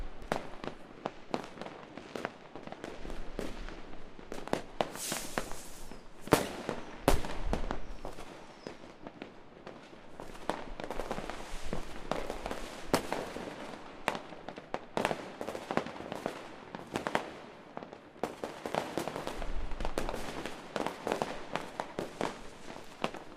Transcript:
(no speech)